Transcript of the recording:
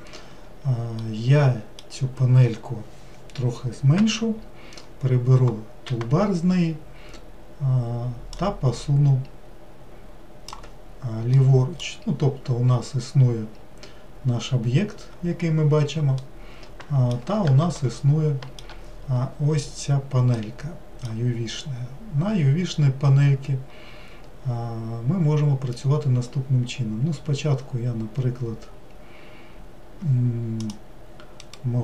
Я цю панельку трохи зменшу, приберу тулбар з неї та посуну ліворуч. Ну, тобто у нас існує наш об'єкт, який ми бачимо, та у нас існує ось ця панелька UV-шна. На UV-шній панельці ми можемо працювати наступним чином. Ну, спочатку я, наприклад,